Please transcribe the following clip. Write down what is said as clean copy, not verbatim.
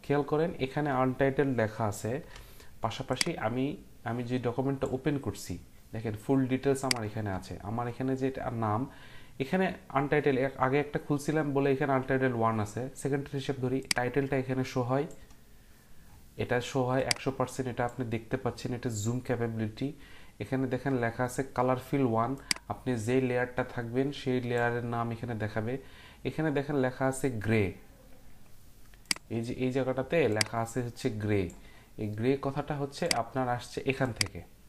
খেয়াল করেন এখানে আনটাইটেলড লেখা আছে, পাশাপাশি আমি যে ডকুমেন্টটা ওপেন করছি দেখেন ফুল ডিটেলস আমার এখানে আছে। আমার এখানে যে নাম, এখানে আনটাইটেল আগে একটা খুলছিলাম বলে এখানে আনটাইটেল 1 আছে। সেকেন্ডের হিসেব ধরি, টাইটেলটা এখানে শো হয়, এটা শো হয় 100%, এটা আপনি দেখতে পাচ্ছেন, এটা জুম ক্যাপাবিলিটি। এখানে দেখেন লেখা আছে কালার ফিল 1, আপনি যে লেয়ারটা থাকবেন সেই লেয়ারের নাম এখানে দেখাবে। এখানে দেখেন লেখা আছে গ্রে, এই জায়গাটাতে লেখা আছে হচ্ছে গ্রে। এই গ্রে কথাটা হচ্ছে আপনার আসছে এখান থেকে,